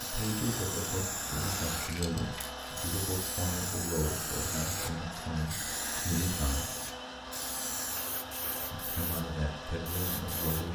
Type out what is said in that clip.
beautiful triangle road for come many times. Come out of that bedroom of